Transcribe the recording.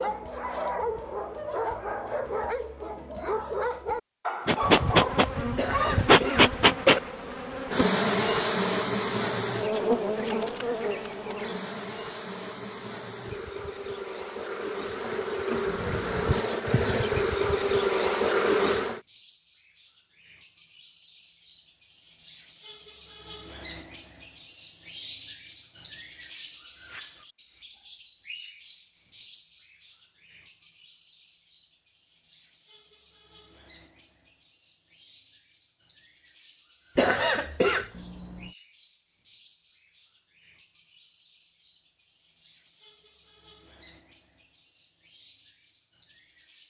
(no speech)